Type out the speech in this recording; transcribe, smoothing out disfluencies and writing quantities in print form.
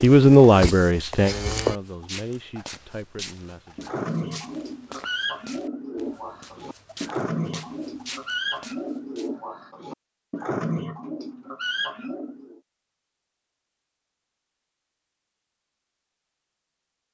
He was in the library, standing in front of those many sheets of typewritten messages.